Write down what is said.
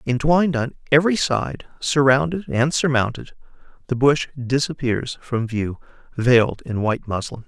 In twined on every side, surrounded and surmounted, the bush disappears from view, veiled in white muslin.